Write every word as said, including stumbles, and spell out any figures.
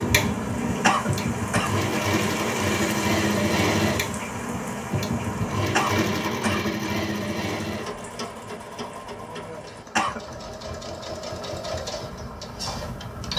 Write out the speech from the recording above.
(no speech)